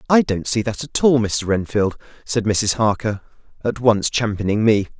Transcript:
"I don't see that at all, Mr. Renfield," said Mrs. Harker, at once championing me.